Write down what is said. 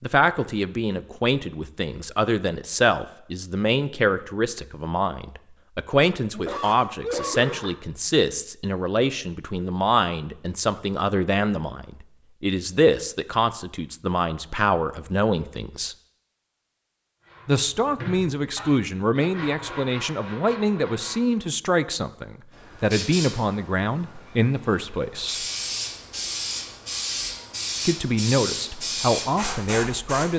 The faculty of being acquainted with things other than itself is the main characteristic of a mind. Acquaintance with objects essentially consists in a relation between the mind and something other than the mind. It is this that constitutes the mind's power of knowing things. The stock means of exclusion remained the explanation of lightning that was seen to strike something that had been upon the ground in the first place. It to be noticed how often they are described